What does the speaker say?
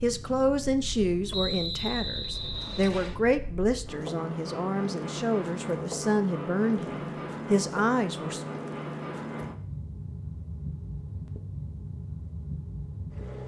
His clothes and shoes were in tatters. There were great blisters on his arms and shoulders where the sun had burned him. His eyes were